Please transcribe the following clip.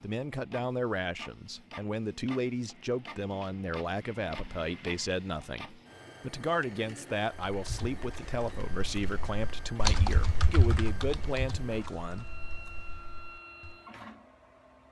The men cut down their rations, and when the two ladies joked them on their lack of appetite, they said nothing. But to guard against that, I will sleep with the telephone receiver clamped to my ear. It would be a good plan to make one.